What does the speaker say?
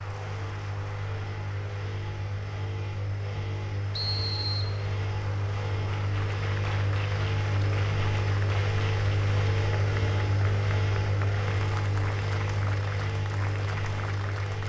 (no speech)